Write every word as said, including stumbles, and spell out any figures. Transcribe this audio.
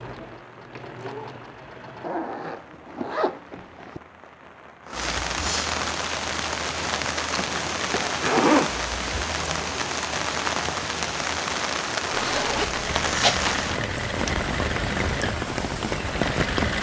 (no speech)